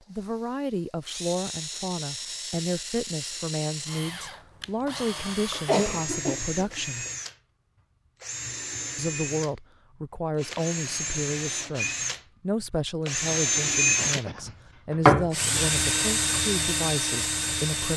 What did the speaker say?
The variety of flora and fauna and their fitness for man's needs largely condition possible production of the world requires only superior strength, no special intelligence and mechanics, and is thus one of the first crude devices in a